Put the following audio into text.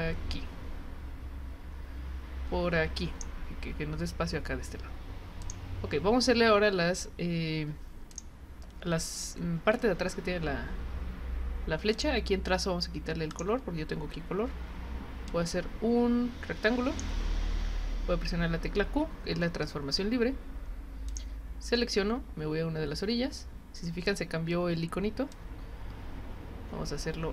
aquí. Por aquí. Que nos dé espacio acá de este lado. Ok, vamos a hacerle ahora las partes de atrás que tiene la flecha. Aquí en trazo vamos a quitarle el color, porque yo tengo aquí color. Voy a hacer un rectángulo. Voy a presionar la tecla Q, que es la transformación libre. Selecciono, me voy a una de las orillas. Si se fijan, se cambió el iconito. Vamos a hacerlo